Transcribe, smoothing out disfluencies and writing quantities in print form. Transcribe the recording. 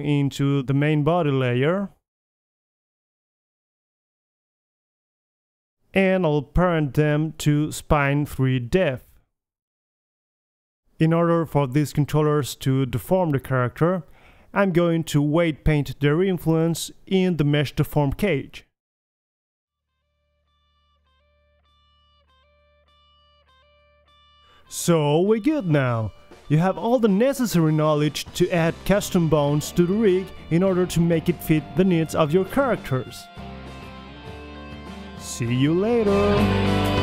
into the main body layer. And I'll parent them to Spine 3 Dev. In order for these controllers to deform the character, I'm going to weight paint their influence in the Mesh Deform cage. So we're good now. You have all the necessary knowledge to add custom bones to the rig in order to make it fit the needs of your characters. See you later!